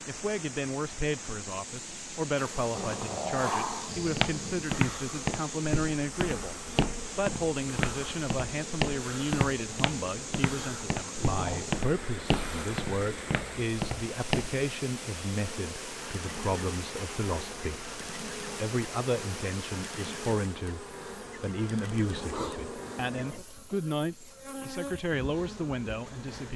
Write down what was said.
If Wegg had been worse paid for his office, or better qualified to discharge it, he would have considered these visits complimentary and agreeable. But holding the position of a handsomely remunerated humbug, he resented them. My purpose in this work is the application of method to the problems of philosophy. Every other intention is foreign to, and even abusive of it. And good night. The secretary lowers the window and disappears.